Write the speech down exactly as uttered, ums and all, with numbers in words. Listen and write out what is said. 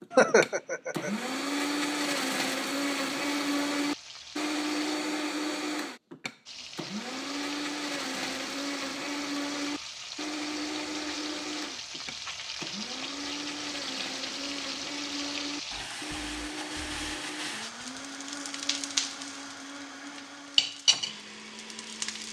(no speech)